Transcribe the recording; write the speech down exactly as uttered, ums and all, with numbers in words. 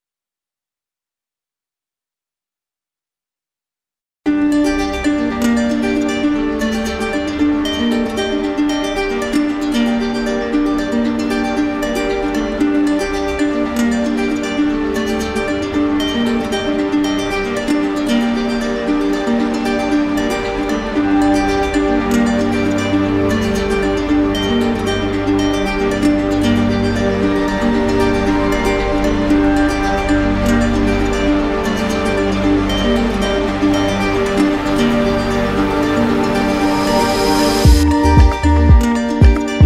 (no speech)